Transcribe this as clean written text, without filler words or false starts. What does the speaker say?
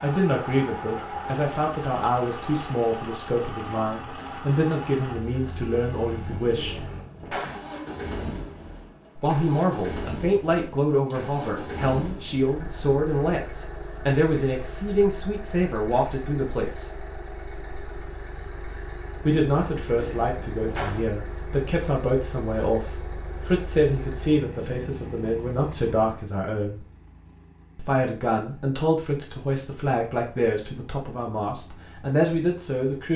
I did not grieve at this, as I found that our isle was too small for the scope of his mind, and did not give him the means to learn all he could wish. While he marveled, a faint light glowed over hauberk, helm, shield, sword, and lance, and there was an exceeding sweet savour wafted through the place. We did not at first like to go too near, but kept our boat some way off. Fritz said he could see that the faces of the men were not so dark as our own. Fired a gun, and told Fritz to hoist the flag like theirs to the top of our mast, and as we did so the crew